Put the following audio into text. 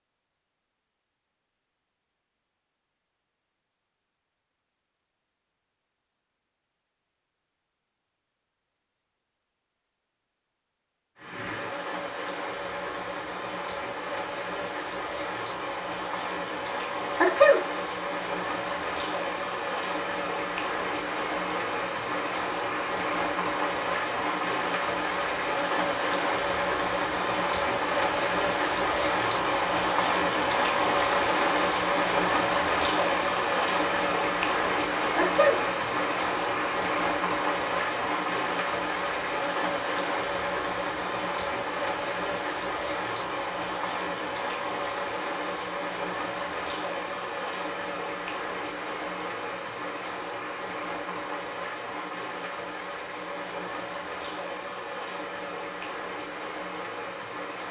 Achoo! Achoo!